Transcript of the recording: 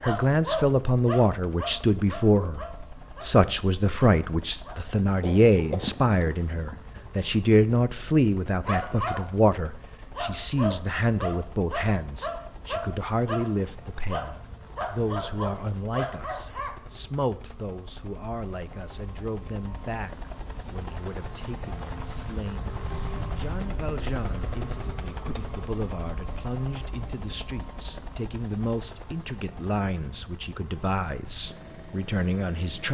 Her glance fell upon the water which stood before her. Such was the fright which the Thénardier inspired in her, that she dared not flee without that bucket of water. She seized the handle with both hands. She could hardly lift the pail. Those who are unlike us smote those who are like us and drove them back when he would have taken and slain us. Jean Valjean instantly quitted the boulevard and plunged into the streets, taking the most intricate lines which he could devise. Returning on his